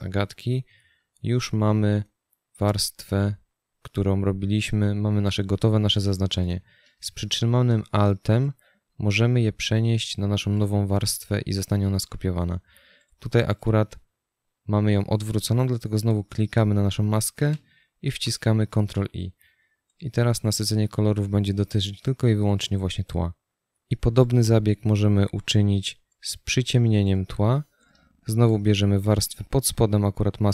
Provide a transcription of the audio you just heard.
zagadki. Już mamy warstwę, którą robiliśmy, mamy nasze zaznaczenie. Z przytrzymanym Altem możemy je przenieść na naszą nową warstwę i zostanie ona skopiowana. Tutaj akurat mamy ją odwróconą, dlatego znowu klikamy na naszą maskę i wciskamy Ctrl-I. I teraz nasycenie kolorów będzie dotyczyć tylko i wyłącznie właśnie tła. I podobny zabieg możemy uczynić z przyciemnieniem tła. Znowu bierzemy warstwę pod spodem akurat maski.